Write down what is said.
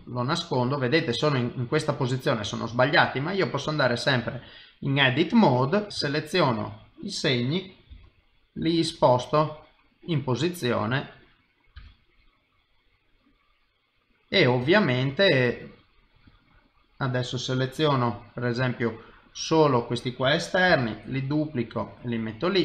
lo nascondo, vedete sono in questa posizione, sono sbagliati, ma io posso andare sempre in Edit Mode, seleziono i segni, li sposto in posizione e ovviamente adesso seleziono per esempio solo questi qua esterni, li duplico e li metto lì.